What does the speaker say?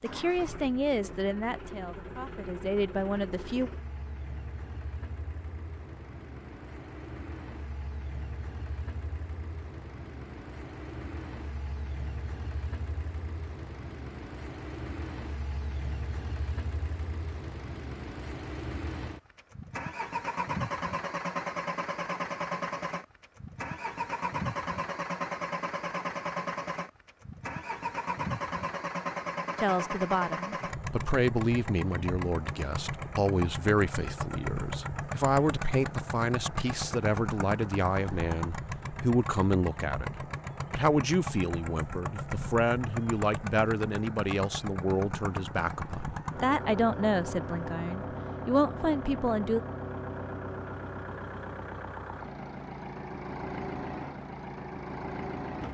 The curious thing is that in that tale, the prophet is aided by one of the few shells to the bottom. But pray believe me, my dear Lord Guest, always very faithfully yours. If I were to paint the finest piece that ever delighted the eye of man, who would come and look at it? But how would you feel, he whimpered, if the friend whom you liked better than anybody else in the world turned his back upon you? That I don't know, said Blenkiron. You won't find people in